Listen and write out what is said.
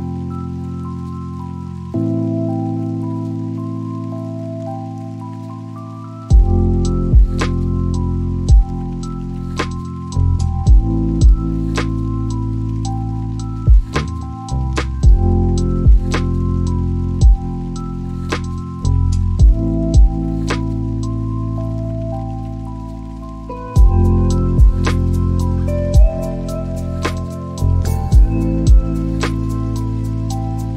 (no speech)